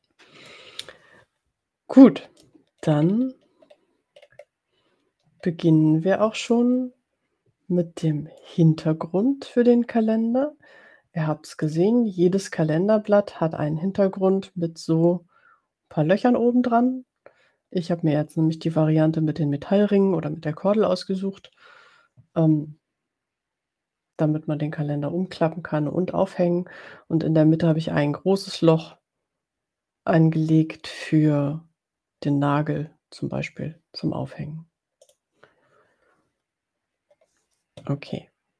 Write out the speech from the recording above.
Gut, dann beginnen wir auch schon mit dem Hintergrund für den Kalender. Ihr habt's gesehen, jedes Kalenderblatt hat einen Hintergrund mit so paar Löchern oben dran. Ich habe mir jetzt nämlich die Variante mit den Metallringen oder mit der Kordel ausgesucht, damit man den Kalender umklappen kann und aufhängen. Und in der Mitte habe ich ein großes Loch angelegt für den Nagel zum Beispiel zum Aufhängen. Okay,